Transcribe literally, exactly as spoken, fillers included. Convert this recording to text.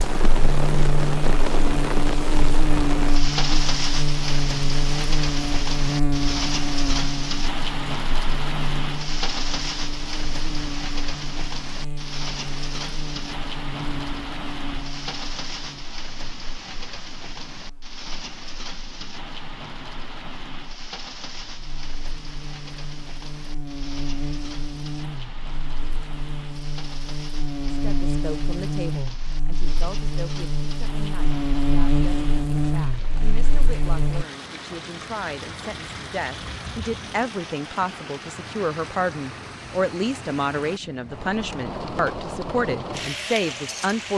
From the table, and he felt as though he had picked up a knife and stabbed Jessica in the back. When Mister Whitlock learned that she had been tried and sentenced to death, he did everything possible to secure her pardon, or at least a moderation of the punishment, part to support it and save this unfortunate